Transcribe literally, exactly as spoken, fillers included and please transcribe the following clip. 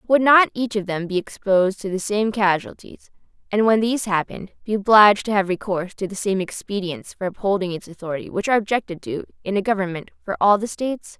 would not each of them be exposed to the same casualties, and when these happened, be obliged to have recourse to the same expedients for upholding its authority which are objected to in a government for all the states?